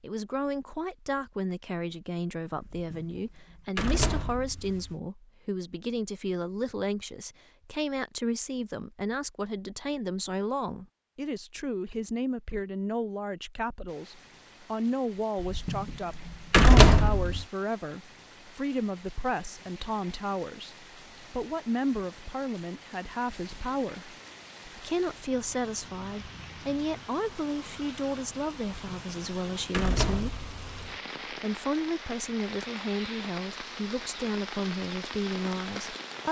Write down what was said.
It was growing quite dark when the carriage again drove up the avenue, and Mr. Horace Dinsmore, who was beginning to feel a little anxious, came out to receive them and ask what had detained them so long. It is true his name appeared in no large capitals. On no wall was chalked up "Tom Towers forever," "Freedom of the Press," and "Tom Towers." But what member of Parliament had half his power? I cannot feel satisfied, and yet I believe few daughters love their fathers as well as she loves me. And fondly pressing the little hand he held, he looks down upon her with beaming eyes.